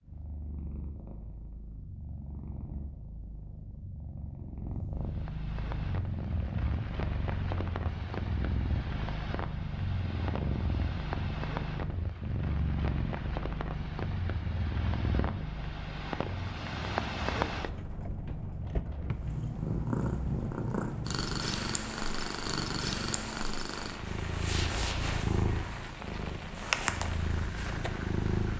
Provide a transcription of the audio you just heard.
(no speech)